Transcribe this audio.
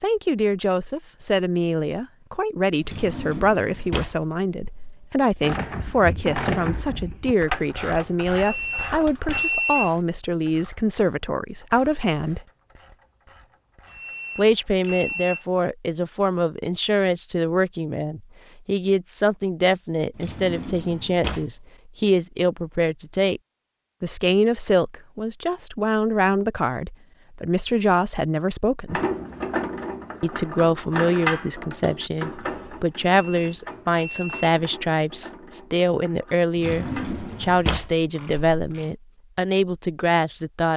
"Thank you, dear Joseph," said Amelia, quite ready to kiss her brother if he were so minded. And I think, for a kiss from such a dear creature as Amelia, I would purchase all Mr. Lee's conservatories out of hand. Wage payment, therefore, is a form of insurance to the working man. He gets something definite instead of taking chances he is ill prepared to take. The skein of silk was just wound round the card, but Mr. Joss had never spoken. To grow familiar with this conception, but travelers find some savage tribes still in the earlier childish stage of development, unable to grasp the thought